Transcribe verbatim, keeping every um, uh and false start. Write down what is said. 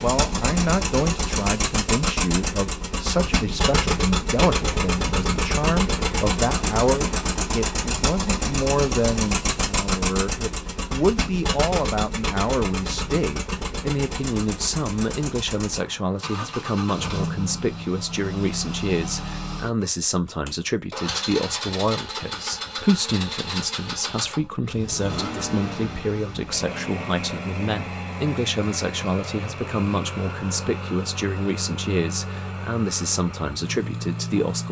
Well, I'm not going to try to convince you of such a special and delicate thing as the charm of that hour. It wasn't more than an hour. It would be all about the hour we stayed. In the opinion of some, English homosexuality has become much more conspicuous during recent years, and this is sometimes attributed to the Oscar Wilde case. Houston, for instance, has frequently asserted this monthly periodic sexual heightened with men. English homosexuality has become much more conspicuous during recent years, and this is sometimes attributed to the Oscar